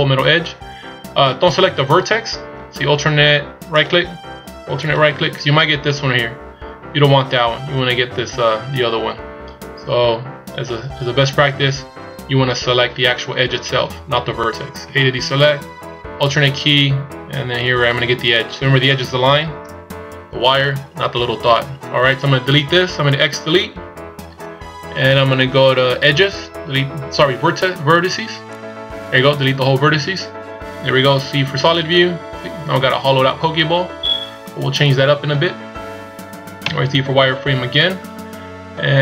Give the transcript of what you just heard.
middle edge. Don't select the vertex. See, alternate right click, because you might get this one here. You don't want that one. You want to get this the other one. So as a best practice, you want to select the actual edge itself, not the vertex. A to deselect, alternate key, and then here I'm going to get the edge. So remember, the edge is the line, the wire, not the little dot. Alright, so I'm going to delete this. I'm going to X delete, and I'm going to go to edges, vertices. There you go, delete the whole vertices. There we go, C for solid view. Now I've got a hollowed out Pokeball. We'll change that up in a bit. Alright, C for wireframe again.